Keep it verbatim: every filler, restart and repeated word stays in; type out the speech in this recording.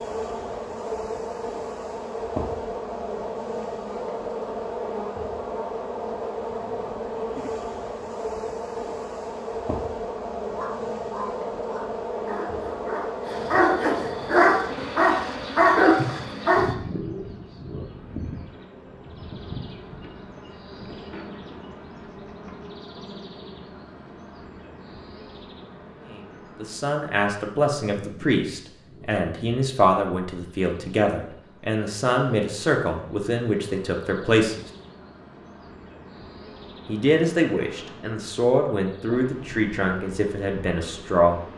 The son asked a blessing of the priest, and he and his father went to the field together, and the son made a circle within which they took their places. He did as they wished, and the sword went through the tree trunk as if it had been a straw.